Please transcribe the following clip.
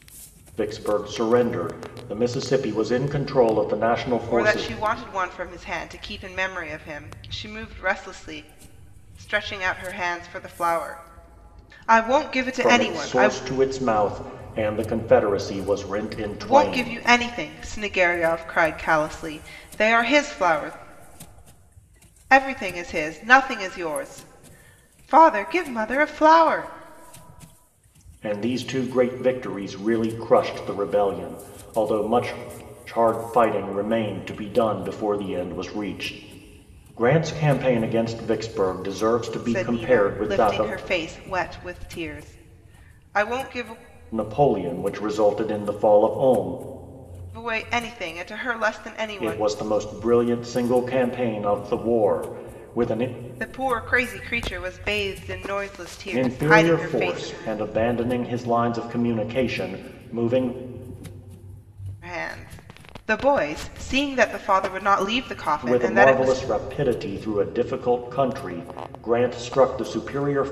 Vicksburg surrendered. The Mississippi was in control of the national forces. Or that she wanted one from his hand to keep in memory of him. She moved restlessly, stretching out her hands for the flower. I won't give it to anyone. From its source to its mouth, and the Confederacy was rent in twain. Won't give you anything, Snegiryov cried callously. They are his flowers. Everything is his. Nothing is yours. Father, give Mother a flower. And these two great victories really crushed the rebellion, although much hard fighting remained to be done before the end was reached. Grant's campaign against Vicksburg deserves to be compared with that of her face wet with tears. I won't give Napoleon, which resulted in the fall of Ulm. Away anything, and to her less than anyone. It was the most brilliant single campaign of the war. The poor, crazy creature was bathed in noiseless tears, inferior hiding her force, face and abandoning his lines of communication, moving hands. The boys, seeing that the father would not leave the coffin, with and that marvelous rapidity through a difficult country, Grant struck the superior